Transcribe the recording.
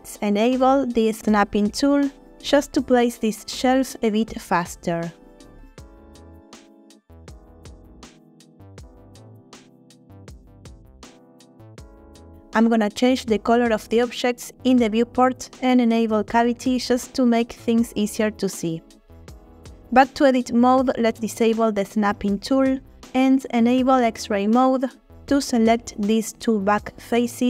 Let's enable the snapping tool just to place this shelf a bit faster. I'm gonna change the color of the objects in the viewport and enable cavity just to make things easier to see. Back to edit mode, let's disable the snapping tool and enable X-ray mode to select these two back faces